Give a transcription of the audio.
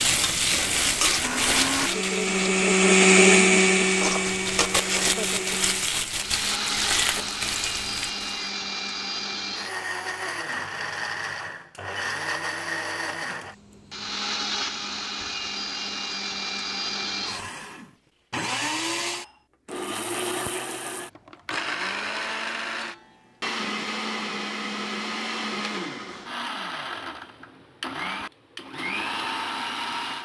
(no speech)